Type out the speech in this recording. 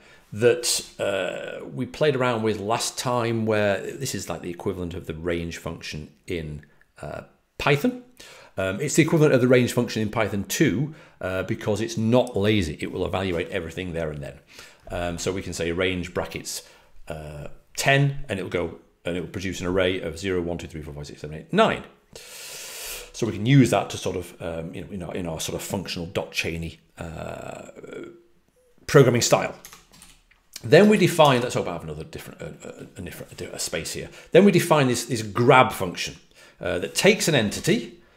that we played around with last time, where this is like the equivalent of the range function in Python. It's the equivalent of the range function in Python 2 because it's not lazy. It will evaluate everything there and then. So we can say range brackets 10, and it will produce an array of 0, 1, 2, 3, 4, 5, 6, 7, 8, 9. So we can use that to sort of in our sort of functional dot-chainy programming style. Then we define, let's hope I have another a space here. Then we define this grab function that takes an entity,